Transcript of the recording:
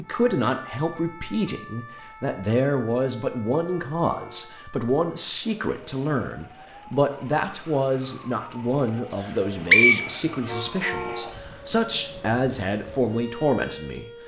could not help repeating that there was but one cause, but one secret to learn, but that was not one of those vague, sickly suspicions, such as had formerly tormented me.